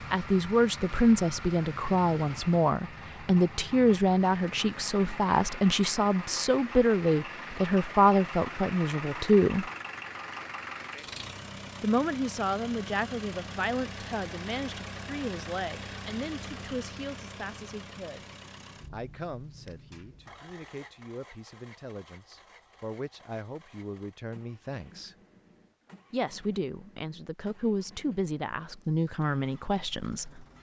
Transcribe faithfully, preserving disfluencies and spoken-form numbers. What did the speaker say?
At these words the Princess began to cry once more, and the tears ran down her cheeks so fast, and she sobbed so bitterly, that her father felt quite miserable too. The moment he saw them, the Jackal gave a violent tug and managed to free his leg, and then took to his heels as fast as he could. "I come," said he, "to communicate to you a piece of intelligence, for which I hope you will return me thanks." "Yes, we do," answered the cook, who was too busy to ask the newcomer many questions.